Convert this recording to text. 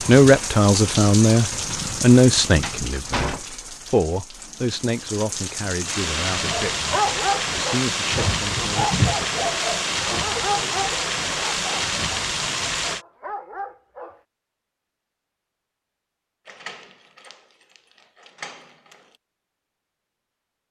No reptiles are found there, and no snake can live there. For those snakes are often carried with or out of ships as soon as the ship comes to the